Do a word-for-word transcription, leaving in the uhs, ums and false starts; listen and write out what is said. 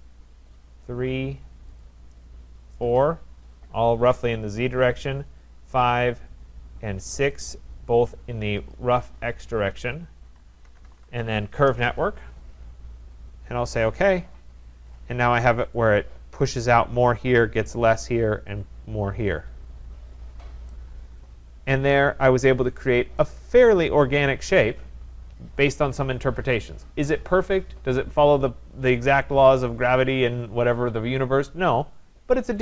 three, four, all roughly in the z direction, five and six, both in the rough x direction, and then curve network. And I'll say OK. And now I have it where it pushes out more here, gets less here, and more here. And there I was able to create a fairly organic shape based on some interpretations. Is it perfect? Does it follow the, the exact laws of gravity and whatever the universe? No, but it's a